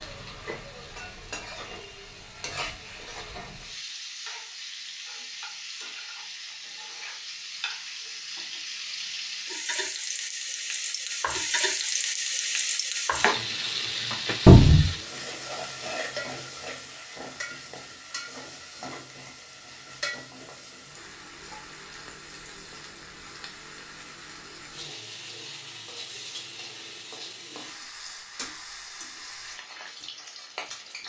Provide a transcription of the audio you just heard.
(no speech)